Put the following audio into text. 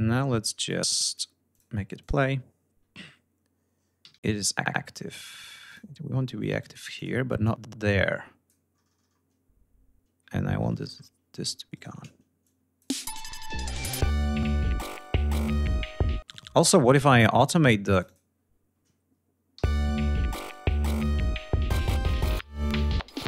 Now let's just make it play. It is active. We want to be active here, but not there. And I wanted this to be gone. Also, what if I automate the...